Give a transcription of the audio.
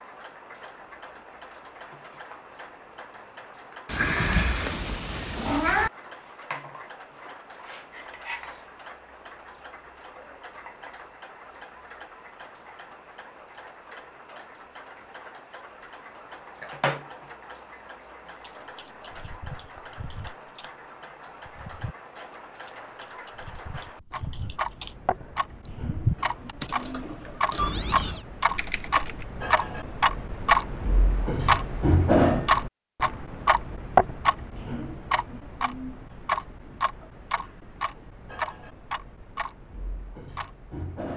(no speech)